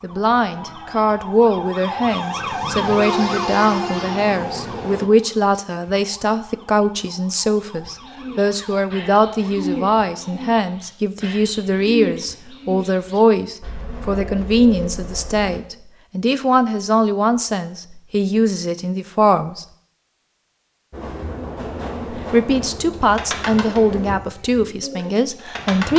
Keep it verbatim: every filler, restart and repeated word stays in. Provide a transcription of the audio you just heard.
The blind carved wool with their hands, separating the down from the hairs, with which latter they stuff the couches and sofas. Those who are without the use of eyes and hands give the use of their ears or their voice for the convenience of the state, and if one has only one sense, he uses it in the farms. Repeats two pats and the holding up of two of his fingers, and three